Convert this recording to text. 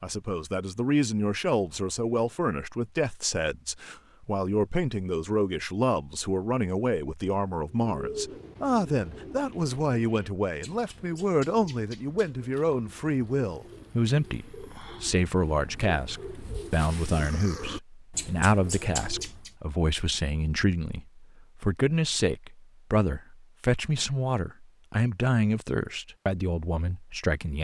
I suppose that is the reason your shelves are so well furnished with death's heads, while you're painting those roguish loves who are running away with the armor of Mars. Ah, then, that was why you went away, and left me word only that you went of your own free will. It was empty, save for a large cask, bound with iron hoops. And out of the cask, a voice was saying entreatingly, "For goodness sake, brother, fetch me some water. I am dying of thirst," cried the old woman, striking the